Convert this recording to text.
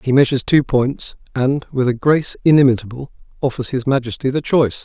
He measures 2 points and, with a grace inimitable, offers His Majesty the choice.